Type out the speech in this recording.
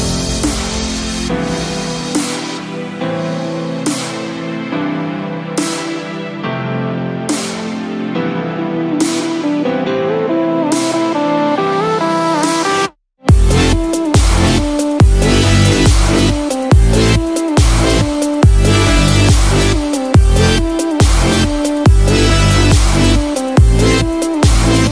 (no speech)